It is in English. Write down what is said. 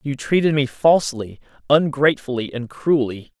You treated me falsely, ungratefully, and cruelly.